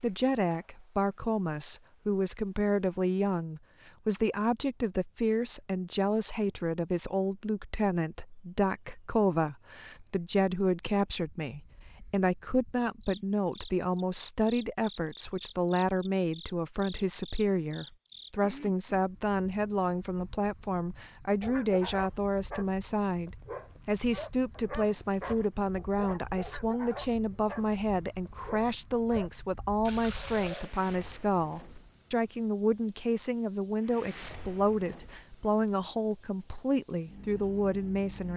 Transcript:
The Jeddak, Barkilphedro, who was comparatively young, was the object of the fierce and jealous hatred of his old lieutenant, Dak Kova, the Jed who had captured me, and I could not but note the almost studied efforts which the latter made to affront his superior. Thrusting Sabthon headlong from the platform, I drew Dejah Thoris to my side. As he stooped to place my food upon the ground, I swung the chain above my head and crashed the links with all my strength upon his skull. Striking the wooden casing of the window, exploded, blowing a hole completely through the wood and masonry.